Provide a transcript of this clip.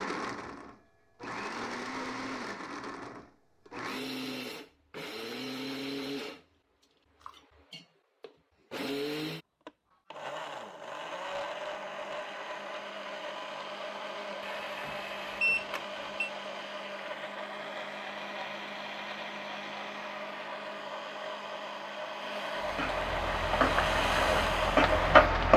(no speech)